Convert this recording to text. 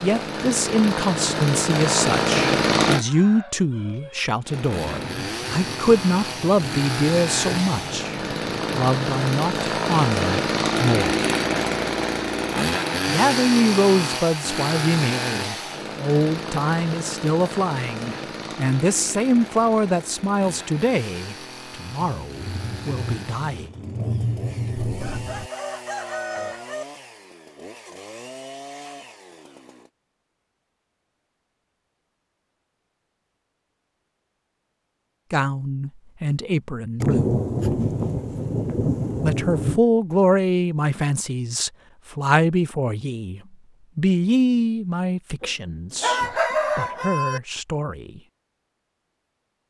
Yet this inconstancy is such, as you too shalt adore. I could not love thee, dear, so much, loved I not honor more. Gather ye rosebuds while ye may, old time is still a-flying, and this same flower that smiles today, tomorrow will be dying. Gown and apron blue. Let her full glory, my fancies, fly before ye. Be ye my fictions, but her story.